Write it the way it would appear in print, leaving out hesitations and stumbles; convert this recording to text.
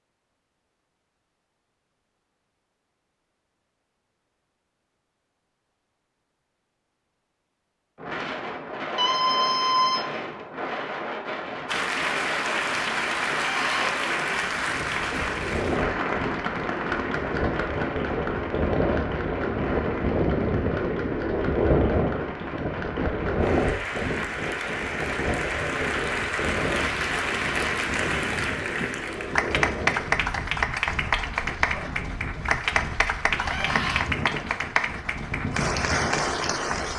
(no speech)